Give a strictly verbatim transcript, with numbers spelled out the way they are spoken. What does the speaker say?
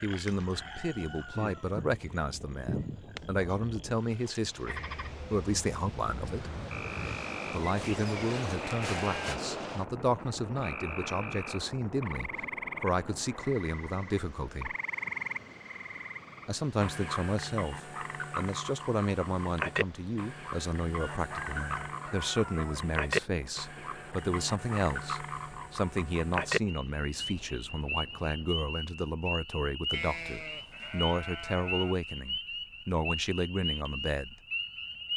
He was in the most pitiable plight, but I recognized the man, and I got him to tell me his history, or at least the outline of it. The light within the room had turned to blackness, not the darkness of night in which objects are seen dimly, for I could see clearly and without difficulty. I sometimes think so myself, and that's just what I made up my mind to come to you, as I know you're a practical man. There certainly was Mary's face, but there was something else, something he had not seen on Mary's features when the white-clad girl entered the laboratory with the doctor, nor at her terrible awakening, nor when she lay grinning on the bed.